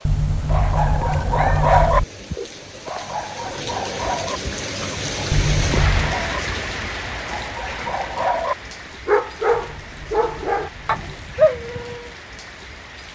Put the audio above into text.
(no speech)